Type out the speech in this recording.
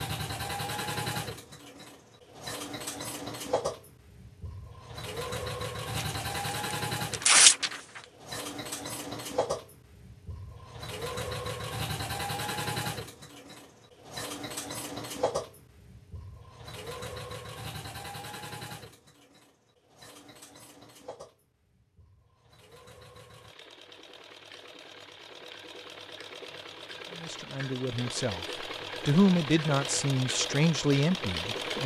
Mr. Underwood himself, to whom it did not seem strangely empty